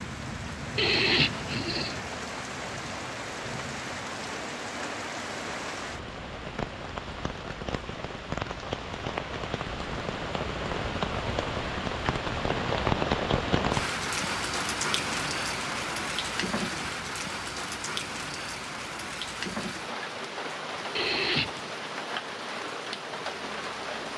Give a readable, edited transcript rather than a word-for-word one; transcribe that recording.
(no speech)